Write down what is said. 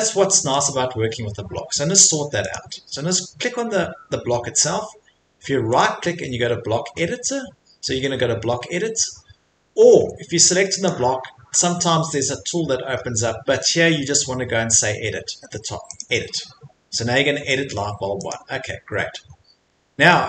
what's nice about working with the block. So let's sort that out. So let's click on the block itself. If you right click and you go to block editor, so you're going to go to block edit, or if you select in the block, sometimes there's a tool that opens up, but here you just want to go and say edit at the top, edit. So now you're going to edit light bulb 1. Okay, great. Now